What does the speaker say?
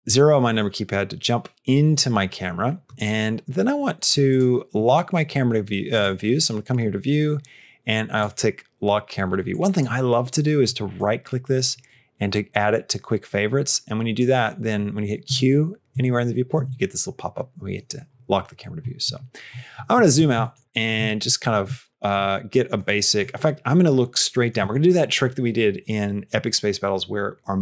0 on my number keypad to jump into my camera. And then I want to lock my camera to view. So I'm gonna come here to view and I'll take lock camera to view. One thing I love to do is to right click this and to add it to quick favorites. And when you do that, then when you hit Q anywhere in the viewport, you get this little pop-up and we get to lock the camera to view. So I'm gonna zoom out and just kind of get a basic, in fact, I'm gonna look straight down. We're gonna do that trick that we did in Epic Space Battles where our